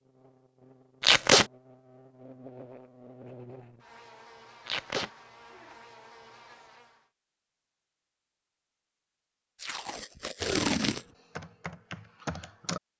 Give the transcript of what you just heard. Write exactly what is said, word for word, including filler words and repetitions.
(no speech)